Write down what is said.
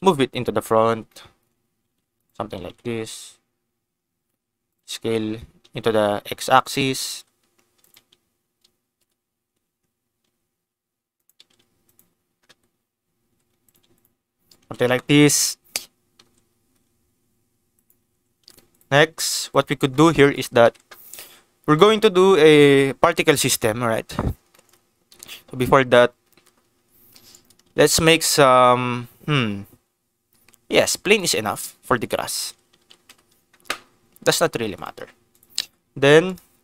move it into the front, something like this. Scale into the x-axis. Something like this. Next, what we could do here is that we're going to do a particle system, right? So before that, let's make some, yes, plain is enough for the grass. Does not really matter. Then,